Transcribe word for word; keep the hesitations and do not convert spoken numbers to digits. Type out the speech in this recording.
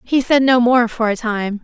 He said no more for a time.